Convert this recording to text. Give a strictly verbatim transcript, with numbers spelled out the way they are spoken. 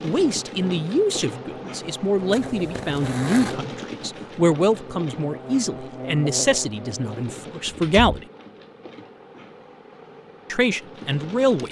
Waste in the use of goods is more likely to be found in new countries, where wealth comes more easily and necessity does not enforce frugality. Transportation and railway